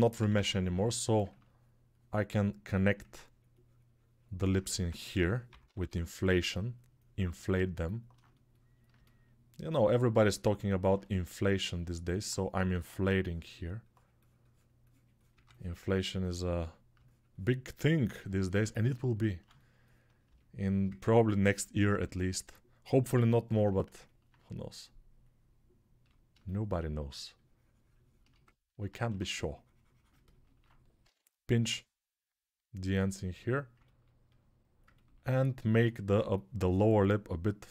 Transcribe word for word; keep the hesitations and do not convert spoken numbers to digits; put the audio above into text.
not remesh anymore, so I can connect the lips in here with inflation, inflate them. You know, everybody's talking about inflation these days, so I'm inflating here. Inflation is a big thing these days, and it will be in probably next year at least. Hopefully not more, but who knows? Nobody knows. We can't be sure. Pinch the ends in here and make the uh, the lower lip a bit